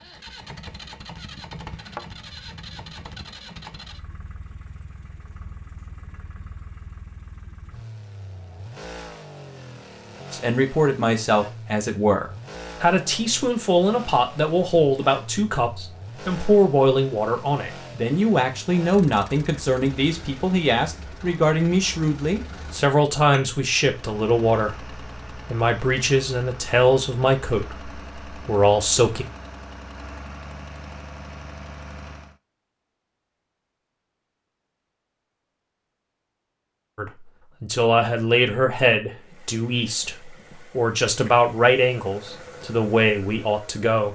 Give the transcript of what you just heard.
And reported myself as it were. Add a teaspoonful in a pot that will hold about 2 cups and pour boiling water on it. Then you actually know nothing concerning these people, he asked, regarding me shrewdly. Several times we shipped a little water, and my breeches and the tails of my coat were all soaking. Until I had laid her head due east, or just about right angles to the way we ought to go.